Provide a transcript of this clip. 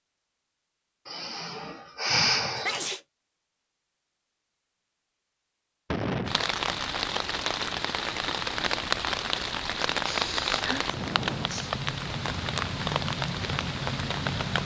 (no speech)